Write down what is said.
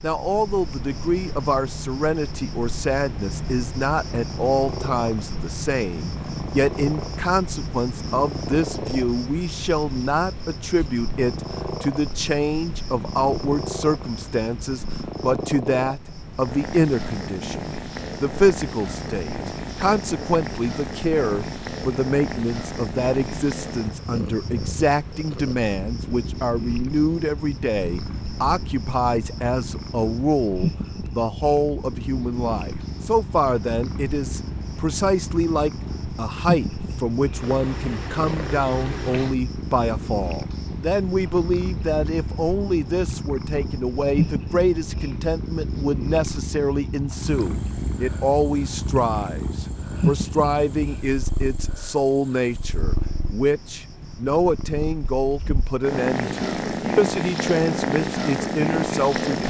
Now, although the degree of our serenity or sadness is not at all times the same, yet in consequence of this view, we shall not attribute it to the change of outward circumstances, but to that of the inner condition, the physical state, consequently the care for the maintenance of that existence under exacting demands which are renewed every day, occupies as a rule the whole of human life. So far then, it is precisely like a height from which one can come down only by a fall. Then we believe that if only this were taken away, the greatest contentment would necessarily ensue. It always strives, for striving is its sole nature, which no attained goal can put an end to. Electricity transmits its inner self